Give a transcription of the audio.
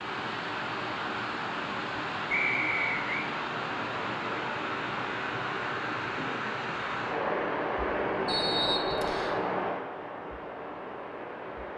(no speech)